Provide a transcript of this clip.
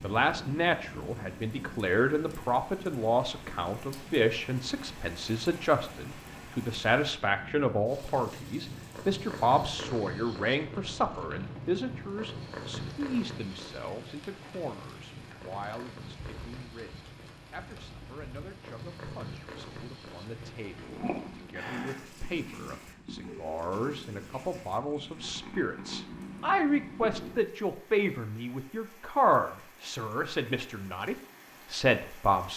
The last natural had been declared, and the profit and loss account of fish and sixpences adjusted. To the satisfaction of all parties, Mr. Bob Sawyer rang for supper, and visitors squeezed themselves into corners while it was getting ready. After supper, another jug of punch was put upon the table, together with paper, cigars, and a couple bottles of spirits. "I request that you'll favor me with your card, sir," said Mr. Noddy. Said Bob